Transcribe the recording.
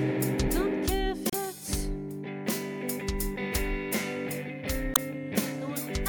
(no speech)